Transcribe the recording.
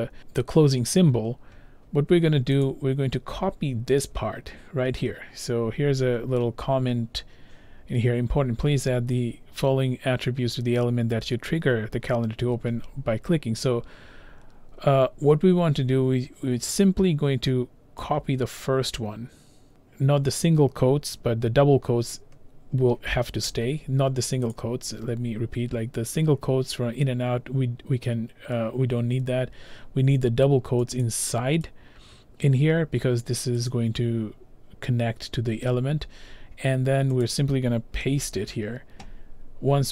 the closing symbol, what we're going to do, we're going to copy this part right here. So here's a little comment in here. Important, please add the following attributes to the element that should trigger the calendar to open by clicking. So what we want to do, we're simply going to copy the first one, not the single quotes, but the double quotes will have to stay, not the single quotes. Let me repeat, like the single quotes from in and out, we don't need that. We need the double quotes inside in here, because this is going to connect to the element, and then we're simply going to paste it here. Once